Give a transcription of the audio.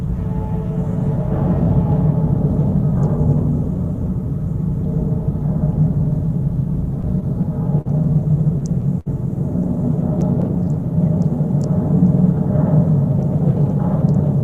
(no speech)